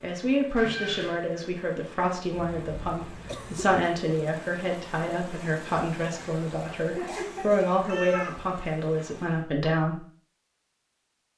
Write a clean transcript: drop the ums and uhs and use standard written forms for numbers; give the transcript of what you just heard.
As we approached the Shimerdas, we heard the frosty whine of the pump and saw Antonia, her head tied up and her cotton dress blown about her, throwing all her weight on the pump handle as it went up and down.